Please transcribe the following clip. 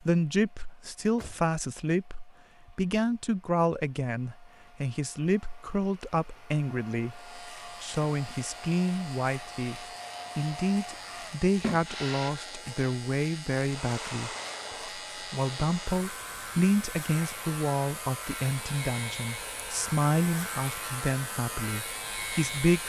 Then Jip, still fast asleep, began to growl again, and his lip curled up angrily, showing his clean white teeth. Indeed, they had lost their way very badly, while Bumpo leaned against the wall of the empty dungeon, smiling after them happily, his big